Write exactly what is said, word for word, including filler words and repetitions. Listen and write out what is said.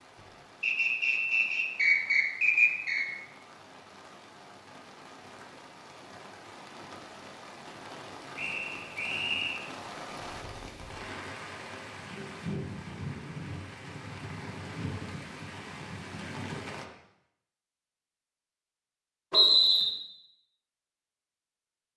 (no speech)